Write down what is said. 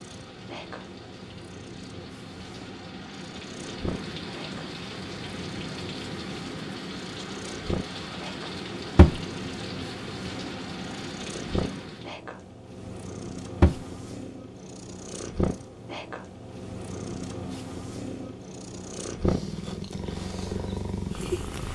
Ecco. Ecco. Ecco.